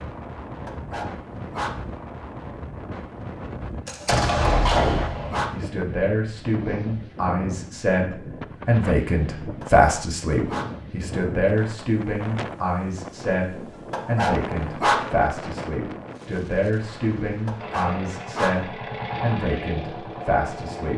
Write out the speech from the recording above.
He stood there, stooping, eyes set and vacant, fast asleep. He stood there, stooping, eyes set and vacant, fast asleep. Stood there, stooping, eyes set and vacant, fast asleep.